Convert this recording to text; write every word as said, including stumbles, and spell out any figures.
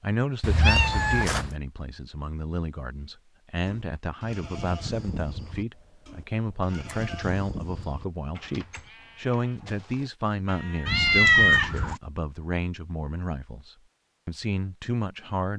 I noticed the tracks of deer in many places among the lily gardens, and at the height of about seven thousand feet, I came upon the fresh trail of a flock of wild sheep, showing that these fine mountaineers still flourish here above the range of Mormon rifles. I've seen too much hard